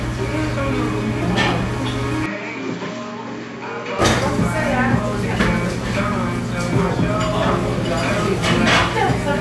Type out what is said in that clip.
(no speech)